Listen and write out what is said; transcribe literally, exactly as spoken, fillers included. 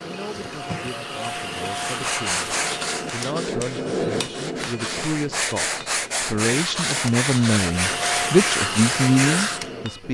You know it was a given afterward for the king, who now turned his attention to the curious thought, the duration of never knowing which of these meanings